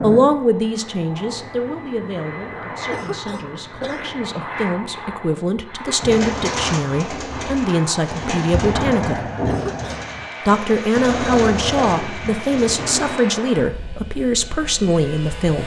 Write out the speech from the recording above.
Along with these changes, there will be available at certain centers collections of films equivalent to the Standard Dictionary and the Encyclopedia Britannica. Dr. Anna Howard Shaw, the famous suffrage leader, appears personally in the film.